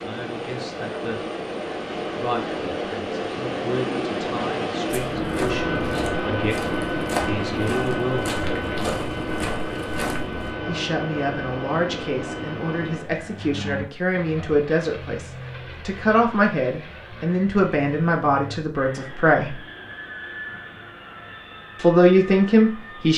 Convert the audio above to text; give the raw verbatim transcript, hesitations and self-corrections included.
I guess that the rifle is not worthy to tie the strings of your shoes, and yet he is giving the world to you. He shut me up in a large case and ordered his executioner to carry me into a desert place, to cut off my head, and then to abandon my body to the birds of prey. Although you thank him,